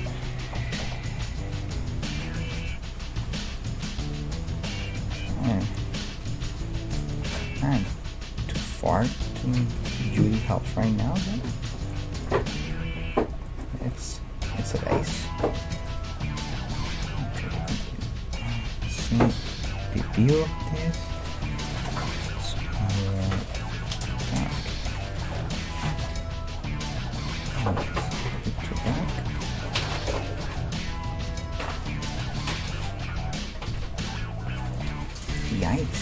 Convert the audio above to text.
I'm too far to do the helps right now. It's a base. See the view of this. Yikes.